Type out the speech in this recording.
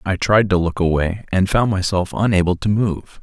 I tried to look away and found myself unable to move.